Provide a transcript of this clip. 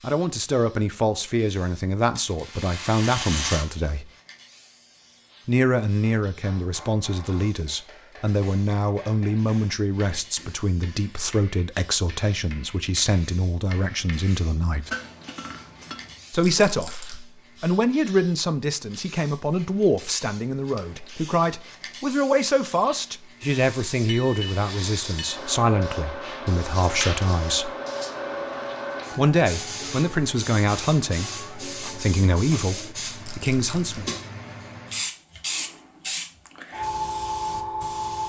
I don't want to stir up any false fears or anything of that sort, but I found that on the trail today. Nearer and nearer came the responses of the leaders, and there were now only momentary rests between the deep-throated exhortations which he sent in all directions into the night. So he set off, and when he had ridden some distance he came upon a dwarf standing in the road, who cried, "Whither away so fast?" He did everything he ordered without resistance, silently and with half-shut eyes. One day, when the prince was going out hunting, thinking no evil, the king's huntsman